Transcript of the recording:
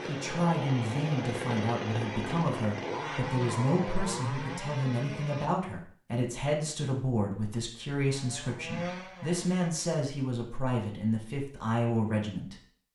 He tried in vain to find out what had become of her, but there was no person who could tell him anything about her. At its head stood a board with this curious inscription. This man says he was a private in the 5th Iowa Regiment.